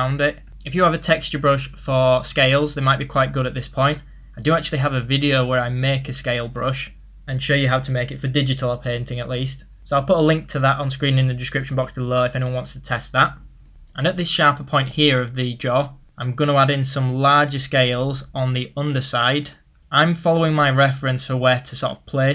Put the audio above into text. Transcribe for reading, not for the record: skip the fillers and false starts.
around it. If you have a texture brush for scales, they might be quite good at this point. I do actually have a video where I make a scale brush and show you how to make it for digital painting at least. So I'll put a link to that on screen in the description box below if anyone wants to test that. And at this sharper point here of the jaw, I'm going to add in some larger scales on the underside. I'm following my reference for where to sort of place